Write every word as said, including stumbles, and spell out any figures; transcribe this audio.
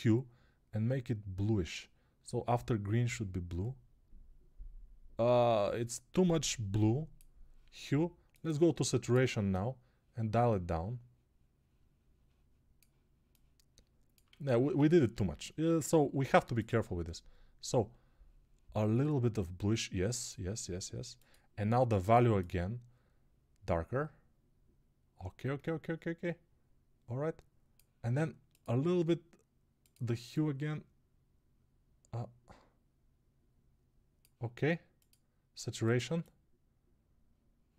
hue and make it bluish. So after green should be blue. Uh, it's too much blue hue. Let's go to saturation now and dial it down. Yeah, we, we did it too much. Uh, so we have to be careful with this. So a little bit of bluish, yes, yes, yes, yes. And now the value again, darker. Okay, okay, okay, okay, okay. All right. And then a little bit the hue again. Uh, okay. Saturation.